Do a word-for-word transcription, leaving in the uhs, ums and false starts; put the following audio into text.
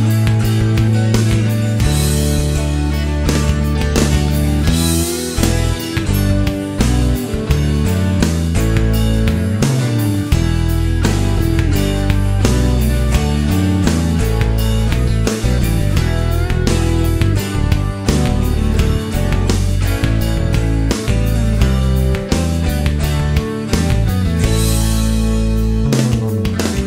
(no speech)